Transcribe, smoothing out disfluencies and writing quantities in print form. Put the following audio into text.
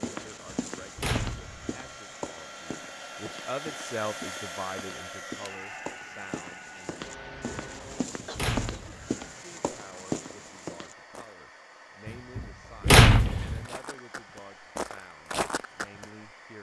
which of itself is divided into color, sound, and power with regard to color, namely the size, and another with regard to sound, namely hearing.